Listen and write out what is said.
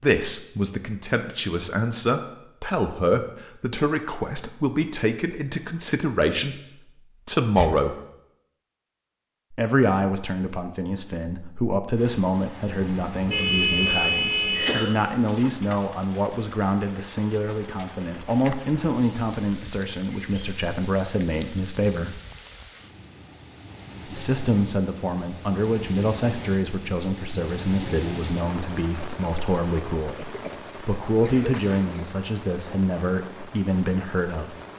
This was the contemptuous answer: "Tell her that her request will be taken into consideration to-morrow." Every eye was turned upon Phineas Finn, who up to this moment had heard nothing of these new tidings. He did not in the least know on what was grounded the singularly confident, almost insolently confident assertion which Mr. Chaffanbrass had made in his favour. The system, said the foreman, under which Middlesex juries were chosen for service in the city was known to be most horribly cruel. But cruelty to jurymen such as this had never even been heard of.